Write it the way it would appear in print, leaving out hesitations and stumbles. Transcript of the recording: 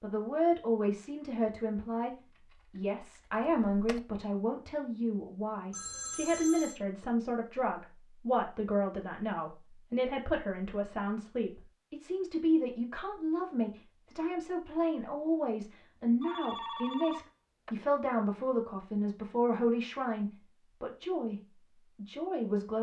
but the word always seemed to her to imply, "Yes, I am hungry, but I won't tell you why." She had administered some sort of drug, what the girl did not know, and it had put her into a sound sleep. "It seems to be that you can't love me, that I am so plain always, and now, in this, you fell down before the coffin as before a holy shrine. But joy was glowing